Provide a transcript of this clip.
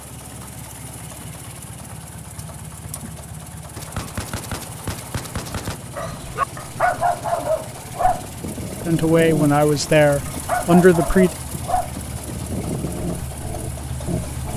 Sent away when I was there, under the